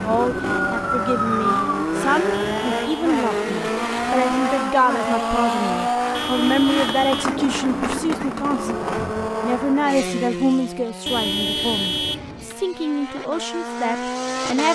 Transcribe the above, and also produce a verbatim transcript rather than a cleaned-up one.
All have forgiven me. Some have even loved me. But I think that God has not pardoned me. For the memory of that execution pursues me constantly. And every night I see that woman's ghost rising before me, sinking into ocean's depths, and